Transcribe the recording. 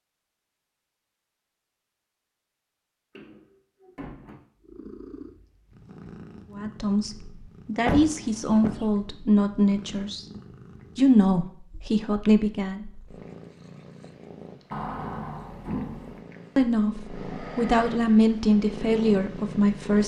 What, Tom's? That is his own fault, not nature's. You know, he hotly began. Enough, without lamenting the failure of my first